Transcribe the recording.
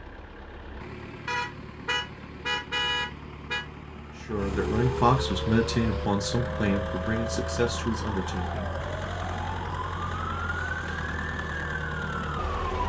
Sure, the running fox was meditating upon some plan for bringing success to his undertaking.